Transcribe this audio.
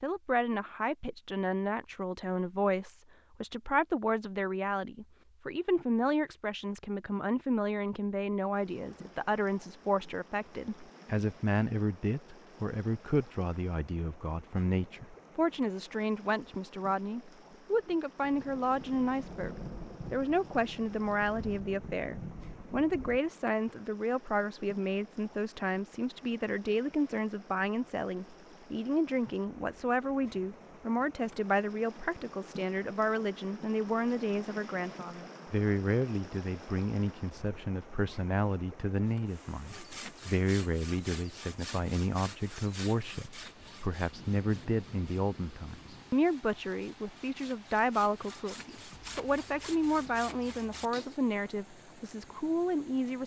Philip read in a high-pitched and unnatural tone of voice, which deprived the words of their reality, for even familiar expressions can become unfamiliar and convey no ideas if the utterance is forced or affected. As if man ever did, or ever could draw the idea of God from nature. Fortune is a strange wench, Mr. Rodney. Who would think of finding her lodged in an iceberg? There was no question of the morality of the affair. One of the greatest signs of the real progress we have made since those times seems to be that our daily concerns of buying and selling, eating and drinking, whatsoever we do, are more tested by the real practical standard of our religion than they were in the days of our grandfathers. Very rarely do they bring any conception of personality to the native mind. Very rarely do they signify any object of worship, perhaps never did in the olden times. Mere butchery with features of diabolical cruelty. But what affected me more violently than the horrors of the narrative was his cool and easy